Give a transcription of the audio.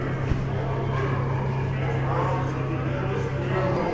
(no speech)